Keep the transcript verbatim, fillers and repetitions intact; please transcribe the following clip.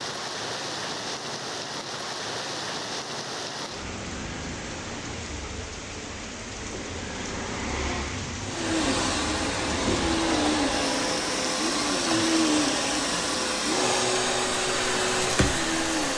(no speech)